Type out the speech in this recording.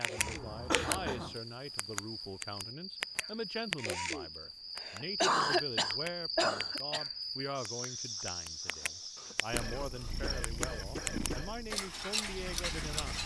Adam replied, I is Sir Knight of the Rueful Countenance, am a gentleman by birth, native of the village where, praise God, we are going to dine today. I am more than fairly well off, and my name is Don Diego de Navarre.